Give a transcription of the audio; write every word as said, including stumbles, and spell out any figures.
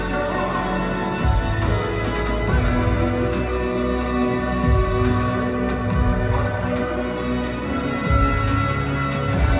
(no speech)